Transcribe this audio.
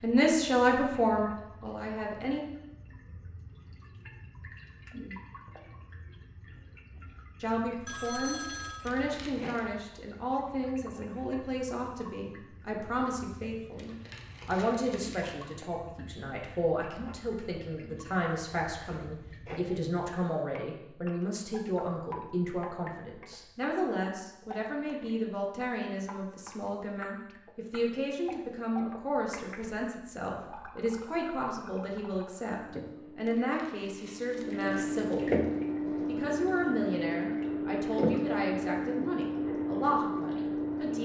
And this shall I perform while I have any shall be performed, furnished and garnished in all things as an holy place ought to be. I promise you faithfully. I wanted especially to talk with you tonight, for I cannot help thinking that the time is fast coming, if it has not come already, when we must take your uncle into our confidence. Nevertheless, whatever may be the Voltairianism of the small gamin, if the occasion to become a chorister presents itself, it is quite possible that he will accept, and in that case he serves the mass civilly. Because you are a millionaire, I told you that I exacted money, a lot of money.